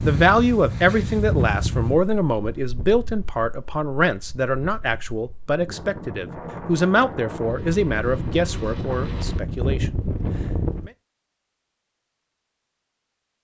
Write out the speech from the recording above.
The value of everything that lasts for more than a moment is built in part upon rents that are not actual but expectative, whose amount therefore is a matter of guesswork or speculation.